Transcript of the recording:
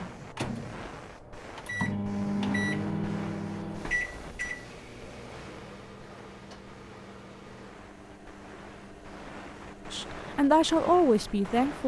And I shall always be thankful